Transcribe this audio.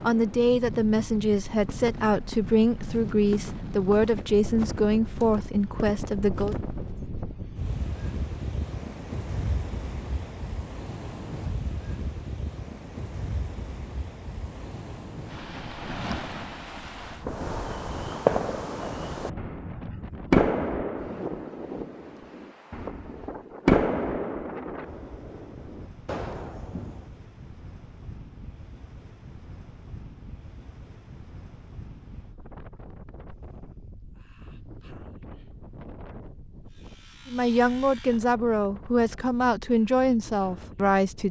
On the day that the messengers had set out to bring through Greece the word of Jason's going forth in quest of the golden my young lord Genzaburô, who has come out to enjoy himself, rise to